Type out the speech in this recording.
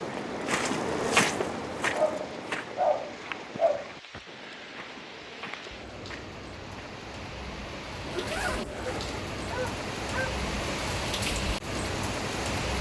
(no speech)